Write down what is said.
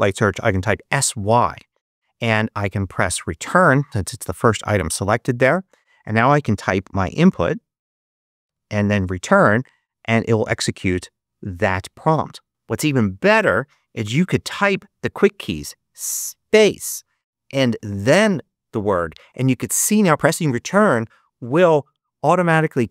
light search, I can type SY and I can press return since it's the first item selected there. And now I can type my input and then return, and it will execute that prompt. What's even better is you could type the quick keys, space, and then the word, and you could see now pressing return will automatically